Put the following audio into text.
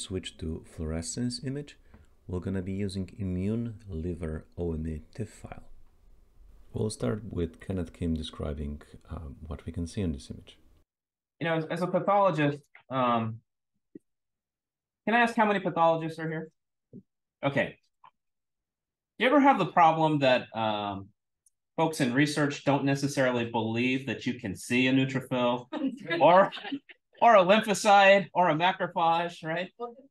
Switch to fluorescence image. We're going to be using immune liver OME TIFF file. We'll start with Kenneth Kim describing what we can see in this image. You know, as a pathologist, can I ask how many pathologists are here? Okay. Do you ever have the problem that folks in research don't necessarily believe that you can see a neutrophil or a lymphocyte or a macrophage, right?